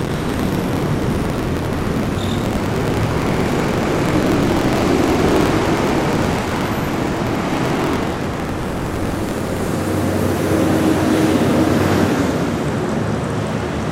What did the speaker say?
(no speech)